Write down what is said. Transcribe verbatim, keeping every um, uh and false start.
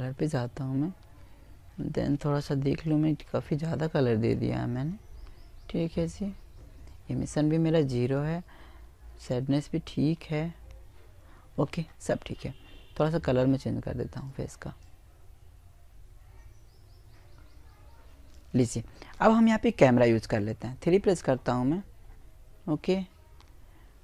Colour पे जाता हूँ मैं, देन थोड़ा सा देख लूँ मैं, काफ़ी ज़्यादा कलर दे दिया है मैंने। ठीक है जी, इमिशन भी मेरा जीरो है, सैडनेस भी ठीक है, ओके सब ठीक है। थोड़ा सा कलर में चेंज कर देता हूँ फेस का। लीजिए अब हम यहाँ पे कैमरा यूज़ कर लेते हैं। थ्री प्रेस करता हूँ मैं, ओके